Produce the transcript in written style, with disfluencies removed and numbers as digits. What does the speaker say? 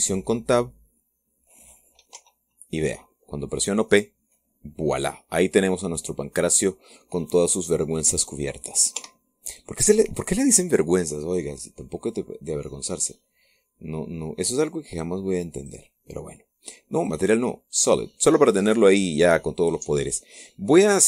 selección con Tab y vea, cuando presiono P, voilà, ahí tenemos a nuestro Pancracio con todas sus vergüenzas cubiertas. ¿Por qué le dicen vergüenzas? Oigan, si tampoco es de avergonzarse. No, eso es algo que jamás voy a entender, pero bueno. No, material no, solid, solo para tenerlo ahí ya con todos los poderes. Voy a